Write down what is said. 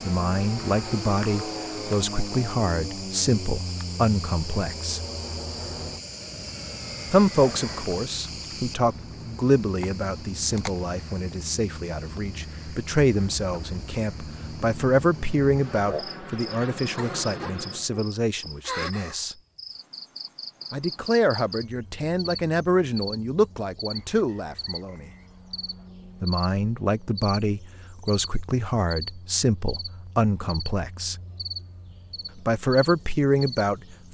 The mind, like the body, grows quickly hard, simple, uncomplex. Some folks, of course, who talk glibly about the simple life when it is safely out of reach, betray themselves in camp by forever peering about for the artificial excitements of civilization which they miss. "I declare, Hubbard, you're tanned like an aboriginal, and you look like one too," laughed Maloney. The mind, like the body, grows quickly hard, simple, uncomplex. By forever peering about